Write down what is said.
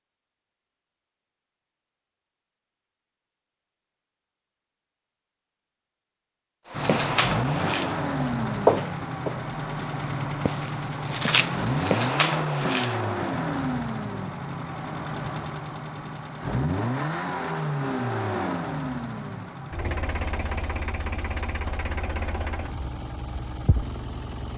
(no speech)